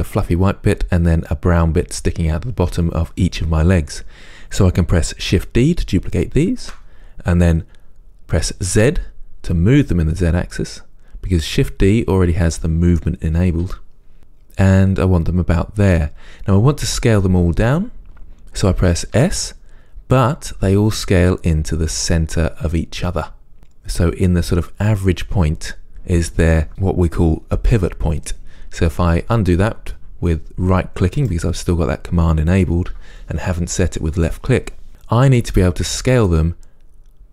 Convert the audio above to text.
a fluffy white bit and then a brown bit sticking out of the bottom of each of my legs. So I can press Shift D to duplicate these, and then press Z to move them in the Z axis, because Shift D already has the movement enabled, and I want them about there. Now I want to scale them all down, so I press S, but they all scale into the center of each other. So in the sort of average point is there what we call a pivot point. So if I undo that with right clicking, because I've still got that command enabled and haven't set it with left click, I need to be able to scale them